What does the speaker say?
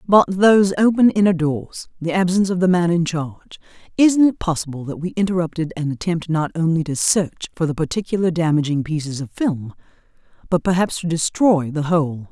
But those open inner doors, the absence of the man in charge, isn't it possible that we interrupted an attempt not only to search for the particular damaging pieces of film, but perhaps to destroy the whole?